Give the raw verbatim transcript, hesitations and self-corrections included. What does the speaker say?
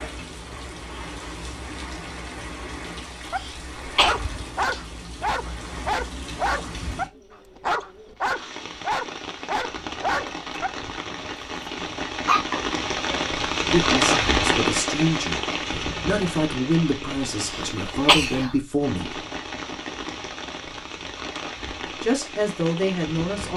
This was a stranger. Not if I can win the prizes which my father won before me. Just as though they had known us